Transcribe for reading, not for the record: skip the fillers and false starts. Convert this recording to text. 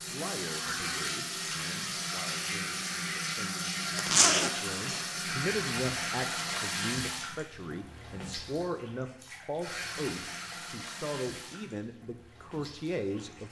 Liar engaged, and while James and the throne, committed enough acts of mean treachery and swore enough false oaths to startle even the courtiers of